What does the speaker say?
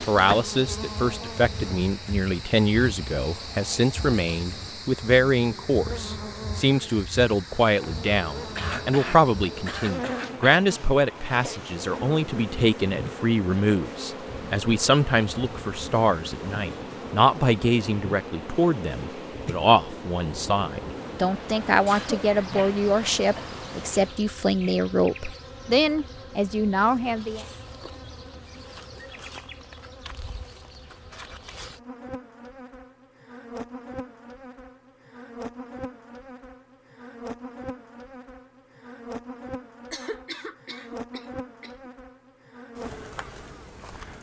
Paralysis that first affected me nearly 10 years ago has since remained, with varying course, seems to have settled quietly down, and will probably continue. Granda's poetic passages are only to be taken at free removes, as we sometimes look for stars at night, not by gazing directly toward them, but off one side. Don't think I want to get aboard your ship, except you fling me a rope. Then, as you now have the...